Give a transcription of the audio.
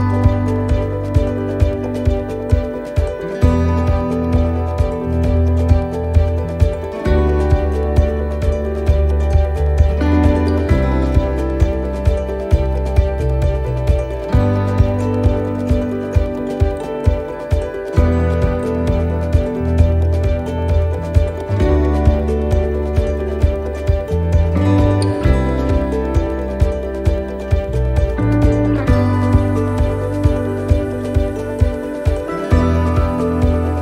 (no speech)